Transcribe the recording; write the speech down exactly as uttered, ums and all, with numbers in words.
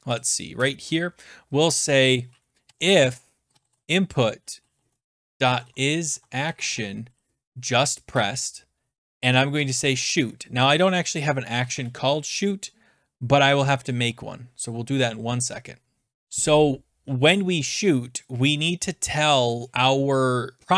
let's see, right here, we'll say if input dot is action just pressed, and I'm going to say shoot. Now I don't actually have an action called shoot, but I will have to make one. So we'll do that in one second. So when we shoot, we need to tell our